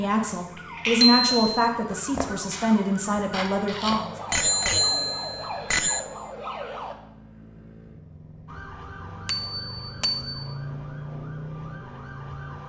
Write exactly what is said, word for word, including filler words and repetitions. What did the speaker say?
the axle. It is an actual fact that the seats were suspended inside it by leather thongs.